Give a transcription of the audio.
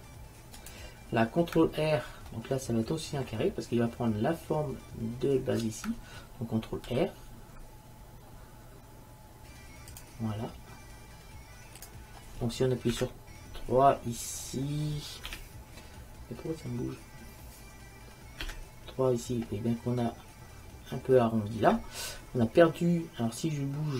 La CTRL-R, donc là ça va être aussi un carré parce qu'il va prendre la forme de base ici. Donc CTRL-R. Voilà. Donc si on appuie sur 3 ici, et pourquoi ça me bouge? 3 ici, et bien qu'on a un peu arrondi là. On a perdu, alors si je bouge